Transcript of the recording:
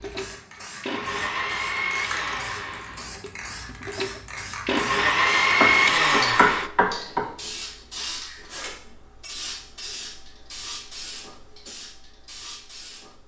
(no speech)